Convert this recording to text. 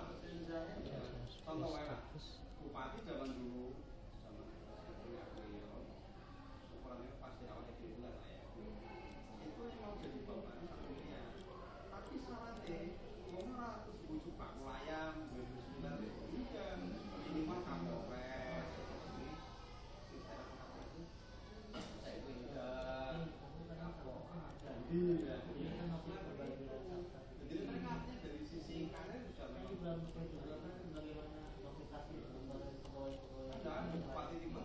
Contoh bupati zaman dulu, zaman punya beliau, ukurannya pasti awalnya bulan ya. Itu mau jadi beban satunya. Tapi sarannya, ngomong terus bujuk Pak Mulayam 2009 kan minimal Kapolres. Saya itu jadi terlihatnya dari sisi karir sudah memang bagaimana motivasi dari pegawai-pegawai.